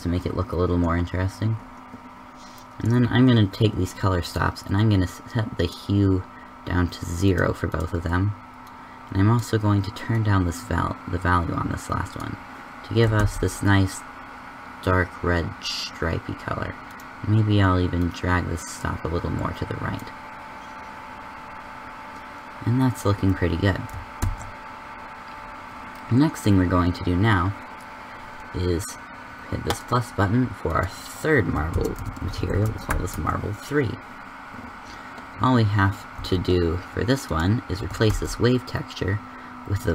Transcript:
to make it look a little more interesting. And then I'm going to take these color stops and I'm going to set the hue down to 0 for both of them. And I'm also going to turn down this the value on this last one to give us this nice dark red stripy color. Maybe I'll even drag this stop a little more to the right. And that's looking pretty good. The next thing we're going to do now is hit this plus button for our third marble material. We'll call this marble 3. All we have to do for this one is replace this wave texture with the